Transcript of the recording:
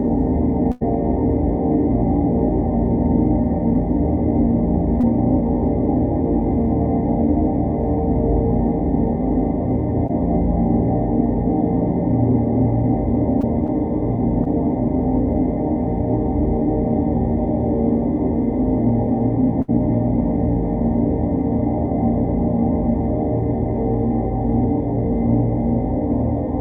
(no speech)